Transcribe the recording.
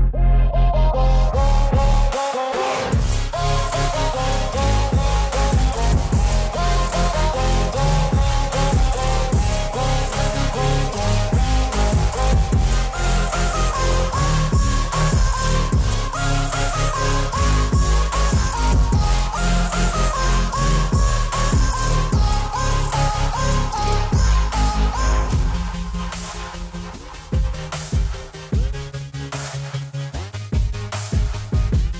(no speech)